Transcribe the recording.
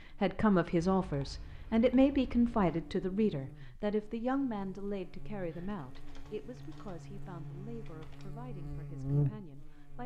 had come of his offers, and it may be confided to the reader that if the young man delayed to carry them out, it was because he found the labor of providing for his companion